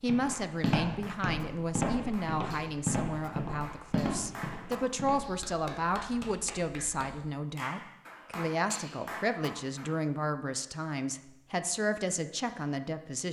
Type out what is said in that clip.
He must have remained behind and was even now hiding somewhere about the cliffs. The patrols were still about. He would still be sighted, no doubt. Ecclesiastical privileges during barbarous times had served as a check on the deposition